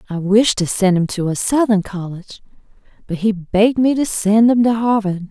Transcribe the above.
I wished to send him to a Southern college, but he begged me to send him to Harvard.